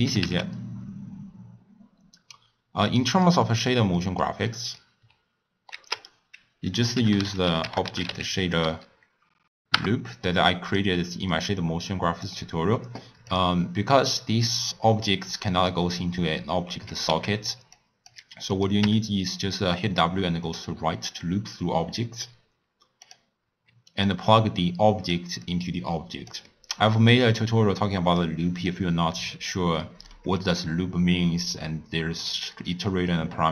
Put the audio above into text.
This is it. In terms of shader motion graphics, you just use the object shader loop that I created in my shader motion graphics tutorial. Because these objects cannot go into an object socket, so what you need is just hit W and go to right to loop through objects and plug the object into the object. I've made a tutorial talking about the loop if you're not sure what does loop means, and there's iterator and parameter.